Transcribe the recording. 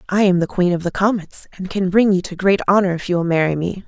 I am the Queen of the Comets, and can bring you to great honor if you will marry me.